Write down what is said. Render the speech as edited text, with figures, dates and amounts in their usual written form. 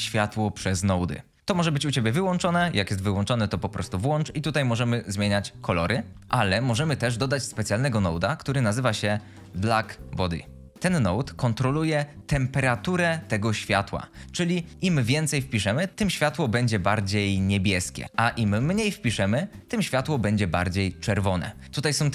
światło przez nody. To może być u Ciebie wyłączone, jak jest wyłączone to po prostu włącz i tutaj możemy zmieniać kolory, ale możemy też dodać specjalnego noda, który nazywa się Black Body. Ten node kontroluje temperaturę tego światła, czyli im więcej wpiszemy, tym światło będzie bardziej niebieskie, a im mniej wpiszemy, tym światło będzie bardziej czerwone. Tutaj są